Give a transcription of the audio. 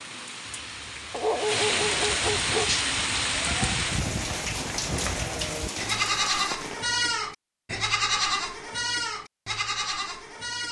(no speech)